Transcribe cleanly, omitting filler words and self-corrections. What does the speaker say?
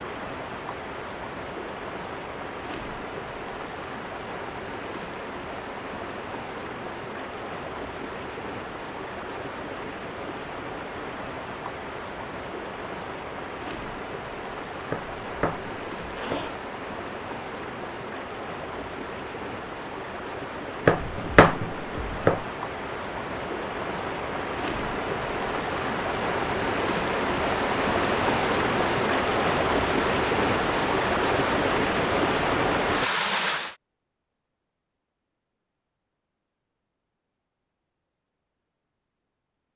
(no speech)